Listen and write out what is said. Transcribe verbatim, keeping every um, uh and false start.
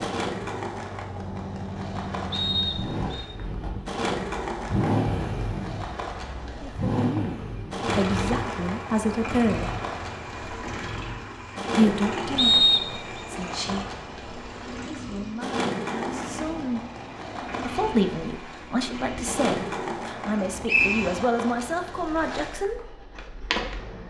Exactly as it occurred. "You don't dare," said she. "This will mind soon. Before leaving you, I should like to say, I may speak for you as well as myself, Comrade Jackson,